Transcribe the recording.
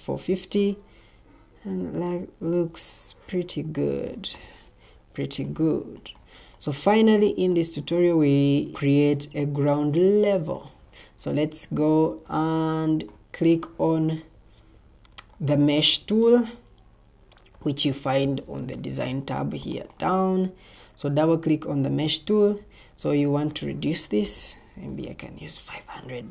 450, and looks pretty good. So finally, in this tutorial, we create a ground level. So let's go and click on the mesh tool, which you find on the design tab here down. So double click on the mesh tool. So you want to reduce this. Maybe I can use 500.